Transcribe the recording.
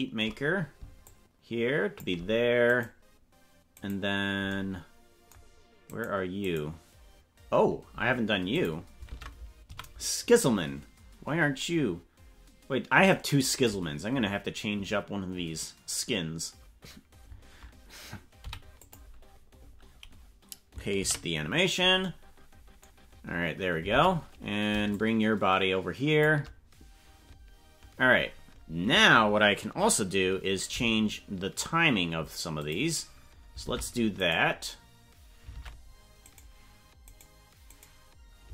heat maker here to be there. And then, where are you? Oh, I haven't done you. Skizzleman. Why aren't you? Wait, I have 2 Skizzlemans. I'm gonna have to change up one of these skins. Paste the animation. Alright, there we go. And bring your body over here. Alright, now what I can also do is change the timing of some of these. So let's do that.